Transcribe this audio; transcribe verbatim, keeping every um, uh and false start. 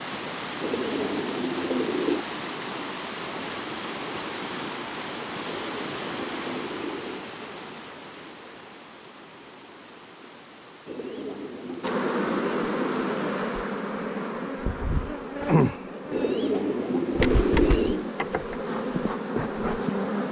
(no speech)